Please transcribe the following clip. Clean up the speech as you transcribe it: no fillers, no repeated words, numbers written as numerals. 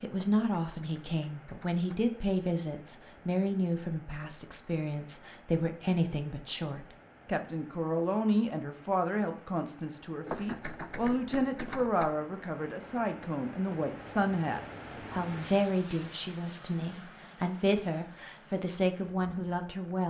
It was not often he came, but when he did pay visits, Mary knew from past experience they were anything but short. Captain Coroloni and her father helped Constance to her feet, while Lieutenant de Ferrara recovered a side comb and the white sun hat. How very dear she was to me, and bid her, for the sake of one who loved her well,